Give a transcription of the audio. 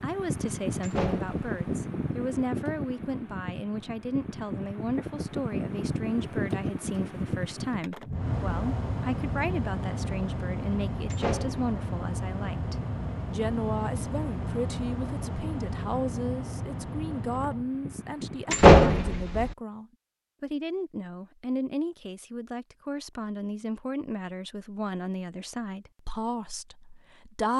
I was to say something about birds. There was never a week went by in which I didn't tell them a wonderful story of a strange bird I had seen for the first time. Well, I could write about that strange bird and make it just as wonderful as I liked. Genoa is very pretty with its painted houses, its green gardens, and the apple trees in the background. But he didn't know, and in any case he would like to correspond on these important matters with one on the other side. Past.